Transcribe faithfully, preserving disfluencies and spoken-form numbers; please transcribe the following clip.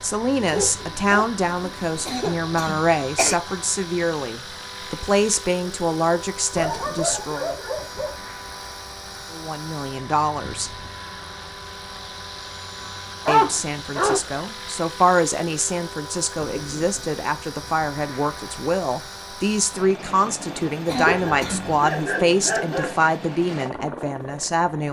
Salinas, a town down the coast near Monterey, suffered severely, the place being to a large extent destroyed for one million dollars. San Francisco. So far as any San Francisco existed after the fire had worked its will, these three constituting the dynamite squad who faced and defied the demon at Van Ness Avenue.